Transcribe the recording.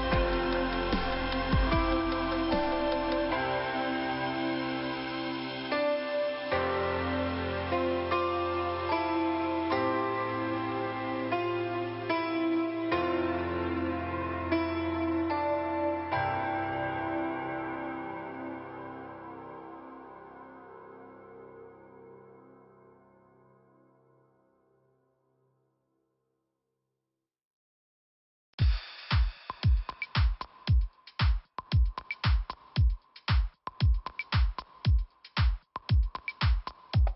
(no speech)